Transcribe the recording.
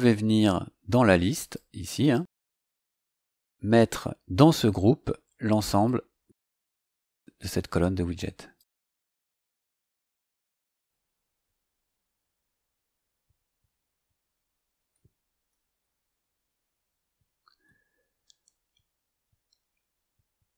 je vais venir dans la liste, ici, mettre dans ce groupe l'ensemble de cette colonne de widgets.